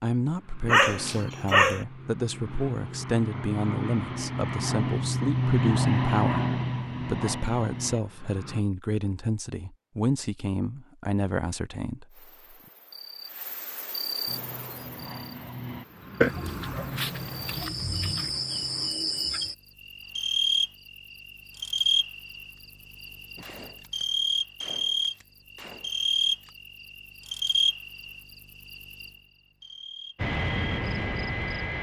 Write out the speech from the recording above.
I am not prepared to assert, however, that this rapport extended beyond the limits of the simple sleep-producing power, but this power itself had attained great intensity. Whence he came, I never ascertained.